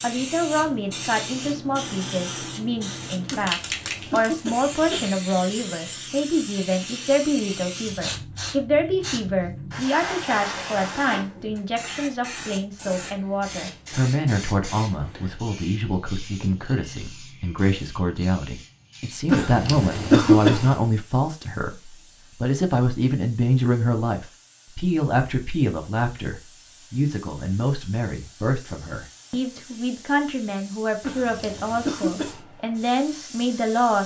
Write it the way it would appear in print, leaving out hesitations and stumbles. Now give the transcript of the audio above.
A little raw meat cut into small pieces, minced in fact, or a small portion of raw liver, may be given if there be little fever. If there be fever, we are to trust for a time to injections of plain soap and water. Her manner toward Alma was full of the usual Kosekin courtesy and gracious cordiality. It seemed at that moment as though I was not only false to her, but as if I was even endangering her life. Peal after peal of laughter, musical and most merry, burst from her. Lived with countrymen who were pure of it also, and thence made the laws